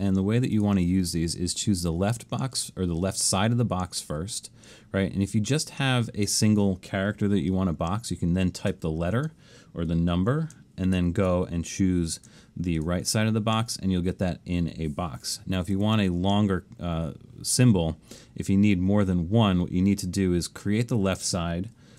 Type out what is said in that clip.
And the way that you want to use these is choose the left box or the left side of the box first, right? And if you just have a single character that you want to box, you can then type the letter or the number and then go and choose the right side of the box, and you'll get that in a box. Now, if you want a longer symbol, if you need more than one, what you need to do is create the left side